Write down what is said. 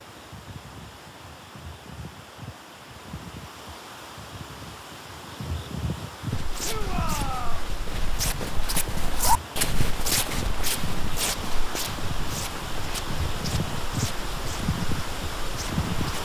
(no speech)